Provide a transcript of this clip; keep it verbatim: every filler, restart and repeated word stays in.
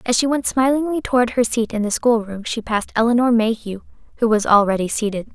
As she went smilingly toward her seat in the schoolroom, she passed Eleanor Mayhew, who was already seated.